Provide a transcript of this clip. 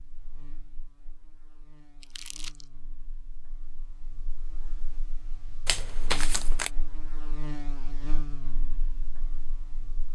(no speech)